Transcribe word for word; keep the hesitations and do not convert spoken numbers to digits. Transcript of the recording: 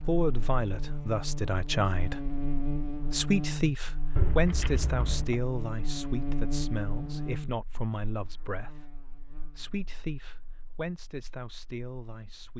Forward violet, thus did I chide. Sweet thief, whence didst thou steal thy sweet that smells, if not from my love's breath? Sweet thief, whence didst thou steal thy sweet